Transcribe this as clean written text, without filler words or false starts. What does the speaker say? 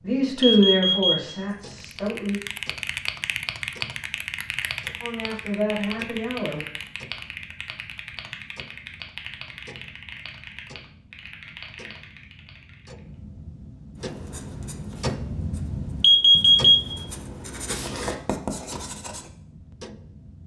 These two therefore sat stoutly long after that happy hour.